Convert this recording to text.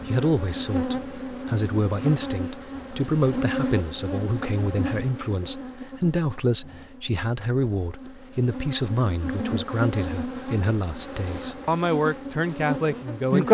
He had always sought, as it were by instinct, to promote the happiness of all who came within her influence, and doubtless she had her reward in the peace of mind which was granted her in her last days. On my work, turn Catholic, and go into